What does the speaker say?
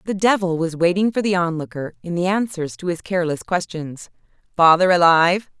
The devil was waiting for the onlooker in the answers to his careless questions. "Father alive?"